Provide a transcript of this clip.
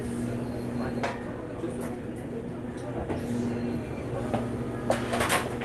(no speech)